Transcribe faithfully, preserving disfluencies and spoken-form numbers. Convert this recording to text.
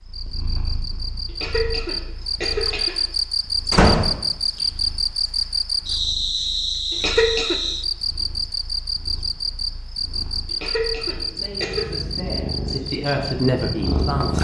Maybe it was there, as if the earth had never been planted.